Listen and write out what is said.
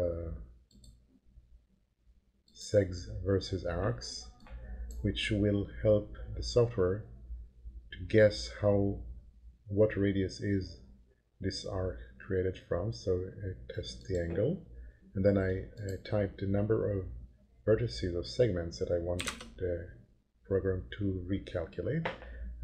segs versus args, which will help the software to guess what radius is this arc created from. So I test the angle, and then I type the number of vertices or segments that I want the program to recalculate.